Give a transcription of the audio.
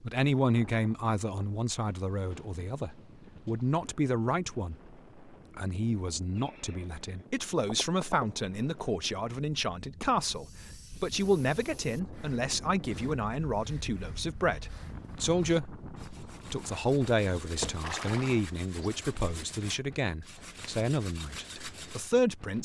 But anyone who came either on one side of the road or the other would not be the right one, and he was not to be let in. It flows from a fountain in the courtyard of an enchanted castle, but you will never get in unless I give you an iron rod and 2 loaves of bread. Soldier took the whole day over this task, and in the evening the witch proposed that he should again stay another night. The third prince